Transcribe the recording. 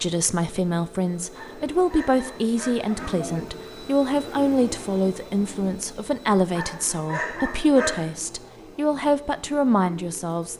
Prejudice, my female friends. It will be both easy and pleasant. You will have only to follow the influence of an elevated soul, a pure taste. You will have but to remind yourselves